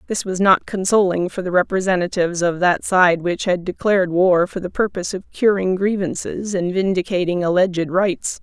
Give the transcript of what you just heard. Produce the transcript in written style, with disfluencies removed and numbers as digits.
This was not consoling for the representatives of that side which had declared war for the purpose of curing grievances and vindicating alleged rights.